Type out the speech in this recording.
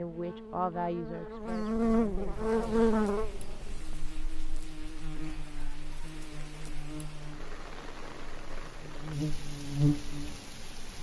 in which all values are expressed.